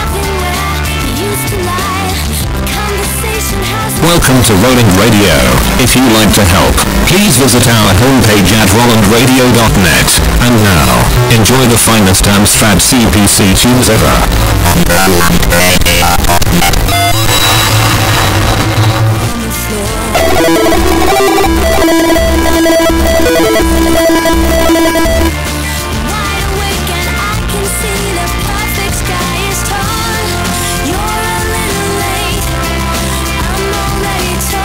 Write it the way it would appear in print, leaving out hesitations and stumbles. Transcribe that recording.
Welcome to Roland Radio. If you'd like to help, please visit our homepage at rolandradio.net. And now, enjoy the finest Amstrad CPC tunes ever.